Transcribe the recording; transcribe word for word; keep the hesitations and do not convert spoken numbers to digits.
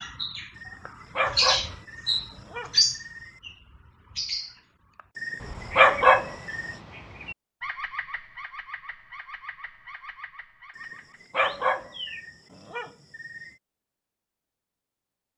(no speech)